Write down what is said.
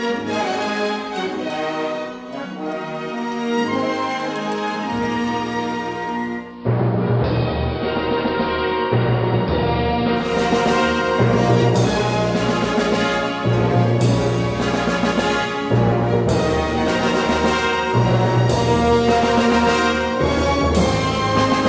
(no speech)